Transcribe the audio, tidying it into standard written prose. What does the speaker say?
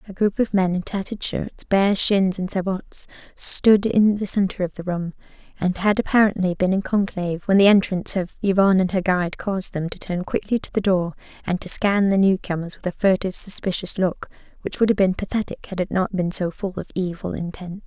A group of men in tattered shirts, bare shins and sabots stood in the centre of the room, and had apparently been in conclave when the entrance of Yvonne and her guide caused them to turn quickly to the door and to scan the newcomers with a furtive, suspicious look, which would have been pathetic had it not been so full of evil intent.